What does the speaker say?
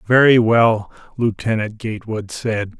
"Very well," Lieutenant Gatewood said.